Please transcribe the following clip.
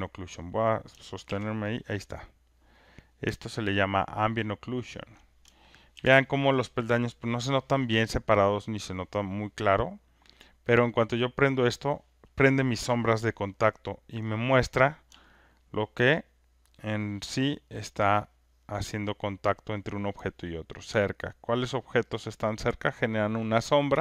occlusion. Voy a sostenerme ahí. Ahí está. Esto se le llama ambient occlusion. Vean cómo los peldaños pues, no se notan bien separados ni se nota muy claro. Pero en cuanto yo prendo esto, prende mis sombras de contacto y me muestra lo que en sí está haciendo contacto entre un objeto y otro cerca. ¿Cuáles objetos están cerca? Generan una sombra.